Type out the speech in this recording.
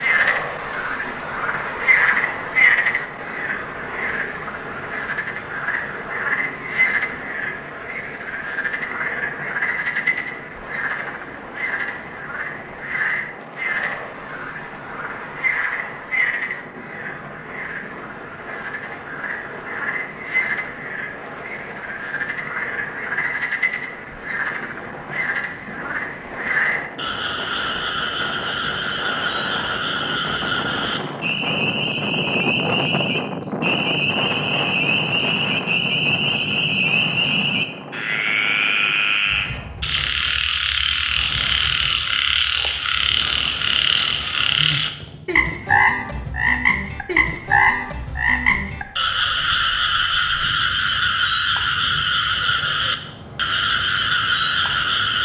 (no speech)